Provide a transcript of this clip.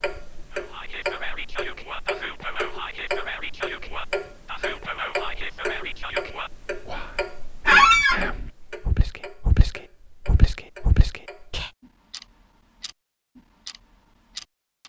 (no speech)